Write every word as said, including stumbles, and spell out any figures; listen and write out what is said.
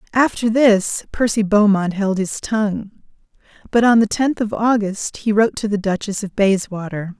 After this, Percy Beaumont held his tongue. But on the tenth of August he wrote to the Duchess of Bayswater,